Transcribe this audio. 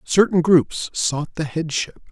Certain groups sought the headship.